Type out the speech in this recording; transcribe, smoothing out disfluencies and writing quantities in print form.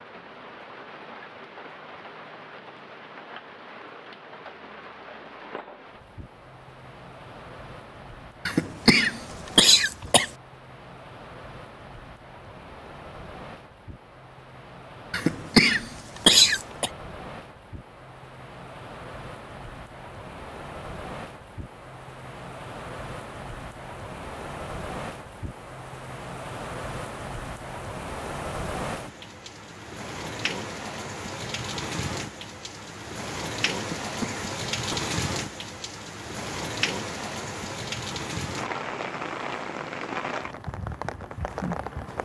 (no speech)